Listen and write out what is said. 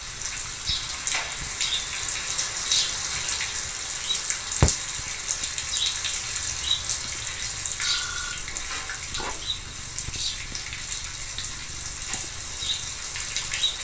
(no speech)